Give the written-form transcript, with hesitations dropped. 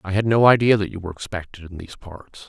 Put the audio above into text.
I had no idea that you were expected in these parts.